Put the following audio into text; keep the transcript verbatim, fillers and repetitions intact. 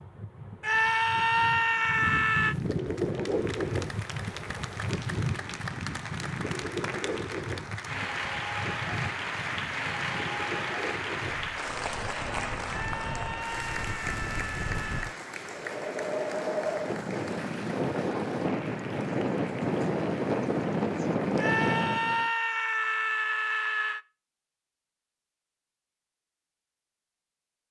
(no speech)